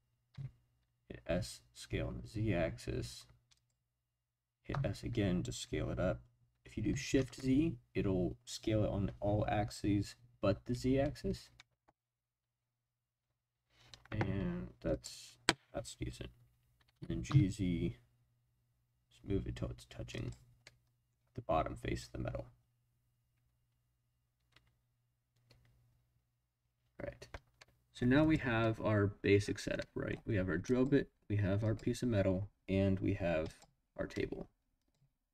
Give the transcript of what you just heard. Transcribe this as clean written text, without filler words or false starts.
hit S, scale on the Z-axis, hit S again to scale it up. If you do Shift Z, it'll scale it on all axes but the Z-axis. And that's decent. And then GZ, just move it till it's touching the bottom face of the metal. Right. So now we have our basic setup, right? We have our drill bit, we have our piece of metal, and we have our table.